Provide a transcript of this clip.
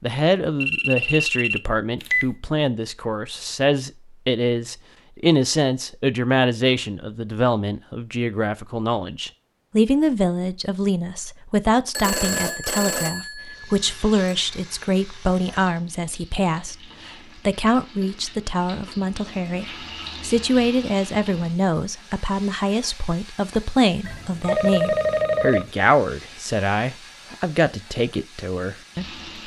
The head of the history department who planned this course says it is, in a sense, a dramatization of the development of geographical knowledge. Leaving the village of Linus without stopping at the telegraph, which flourished its great bony arms as he passed, the Count reached the Tower of Montelheri, situated, as everyone knows, upon the highest point of the plain of that name. Harry Goward, said I. I've got to take it to her.